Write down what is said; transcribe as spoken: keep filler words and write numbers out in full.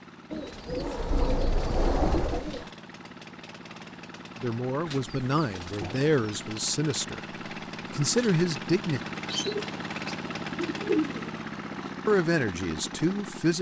Their more was benign, where theirs was sinister. Consider his dignity. The power of energy is too physical.